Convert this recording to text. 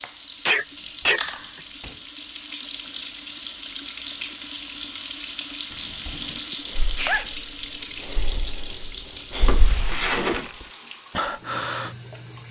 (no speech)